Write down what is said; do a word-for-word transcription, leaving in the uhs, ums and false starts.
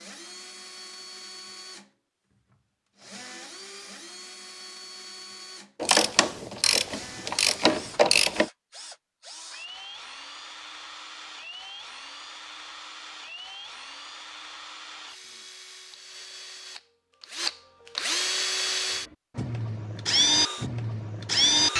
(no speech)